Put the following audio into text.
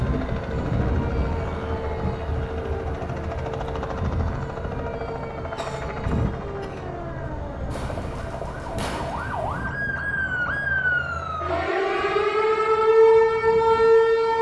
(no speech)